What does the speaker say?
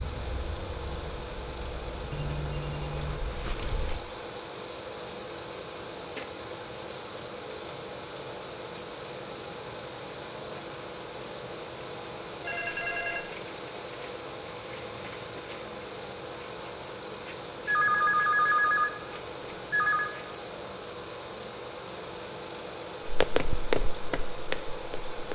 (no speech)